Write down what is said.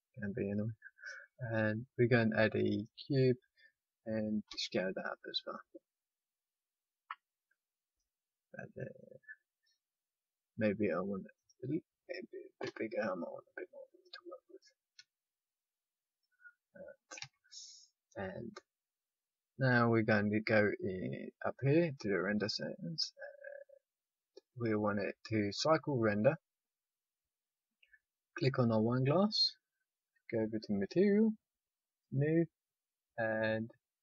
can be annoying. And we're going to add a cube and scale that up as well. But, maybe I want it a bit bigger, I might want a bit more to work with. And now we're going to go up here to the render settings. We want it to cycle render. Click on our one glass, go over to material, new, and